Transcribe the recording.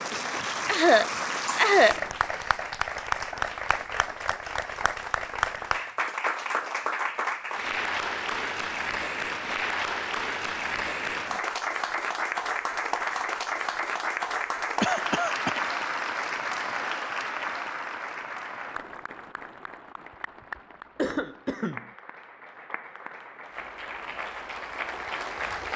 (no speech)